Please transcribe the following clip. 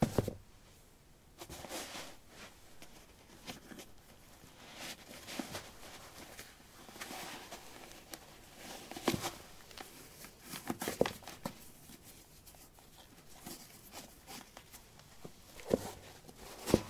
(no speech)